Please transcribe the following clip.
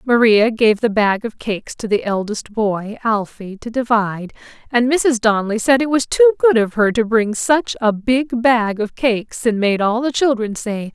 Maria gave the bag of cakes to the eldest boy, Alfie, to divide, and Mrs. Donnelly said it was too good of her to bring such a big bag of cakes, and made all the children say,